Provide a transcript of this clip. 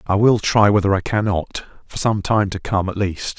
I will try whether I cannot, for some time to come at least.